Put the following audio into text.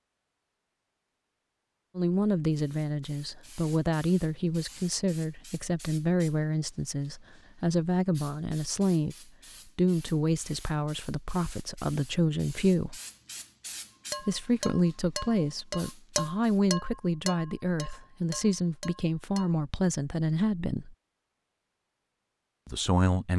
Only one of these advantages, but without either he was considered, except in very rare instances, as a vagabond and a slave, doomed to waste his powers for the profits of the chosen few. This frequently took place, but a high wind quickly dried the earth, and the season became far more pleasant than it had been. The soil and